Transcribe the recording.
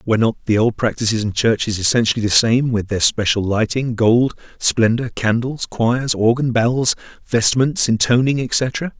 Were not the old practices in churches essentially the same, with their special lighting, gold, splendour, candles, choirs, organ, bells, vestments, intoning, etc.?